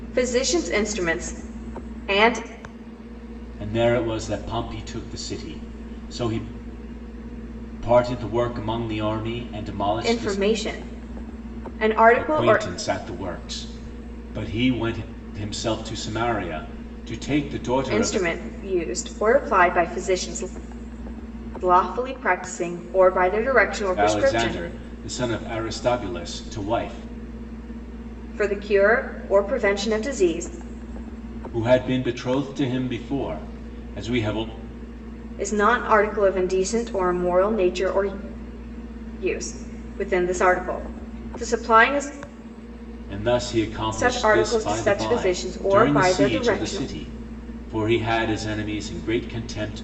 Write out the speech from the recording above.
physician's instruments, and there it was that Pompey took the city. So he parted the work among the army and demolished information. An article acquaintance at the works. But he went himself to Samaria to take the daughter instrument used or applied by physicians lawfully practicing or by their direction or prescription. Alexander, the son of Aristobulus, to wife. For the cure or prevention of disease. Who had been betrothed to him before, as we have is not an article of indecent or immoral nature or use within this article. The supplying is and thus he accomplished such articles to such physicians or by their direction. For he had his enemies in great contempt